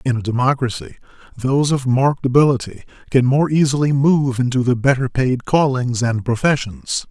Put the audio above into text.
In a democracy, those of marked ability can more easily move into the better-paid callings and professions.